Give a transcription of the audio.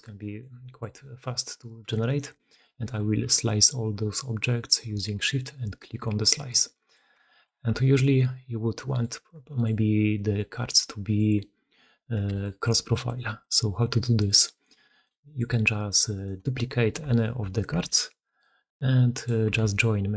can be quite fast to generate. And I will slice all those objects using Shift and click on the slice. And usually you would want maybe the cards to be cross-profile. So how to do this? You can just duplicate any of the cards and just join